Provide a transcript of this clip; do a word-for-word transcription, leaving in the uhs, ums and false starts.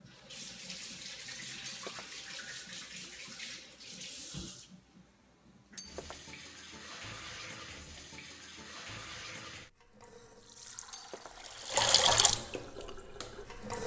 (no speech)